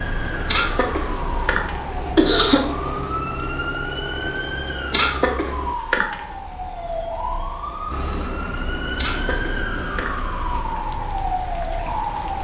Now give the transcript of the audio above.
(no speech)